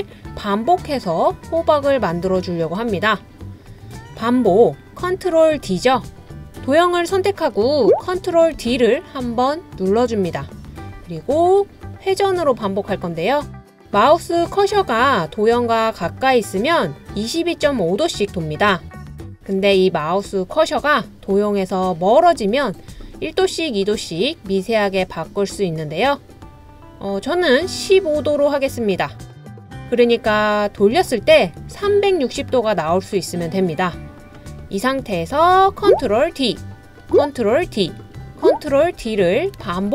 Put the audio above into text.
반복해서 호박을 만들어 주려고 합니다. 반복, 컨트롤 D죠. 도형을 선택하고 컨트롤 D를 한번 눌러줍니다. 그리고 회전으로 반복할 건데요. 마우스 커셔가 도형과 가까이 있으면 22.5도씩 돕니다. 근데 이 마우스 커셔가 도형에서 멀어지면 1도씩 2도씩 미세하게 바꿀 수 있는데요. 저는 15도로 하겠습니다. 그러니까 돌렸을 때 360도가 나올 수 있으면 됩니다. 이 상태에서 컨트롤 D, 컨트롤 D, 컨트롤 D를 반복